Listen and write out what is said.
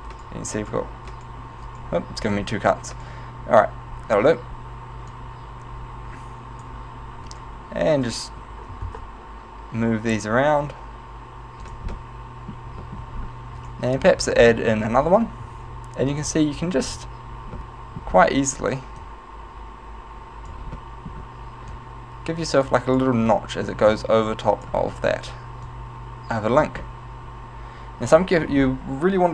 You can see we've got, oh, it's giving me 2 cuts. Alright, that'll do. And just move these around. And perhaps add in another one. And you can see you can just quite easily give yourself like a little notch as it goes over top of that. I have a link. And some you really want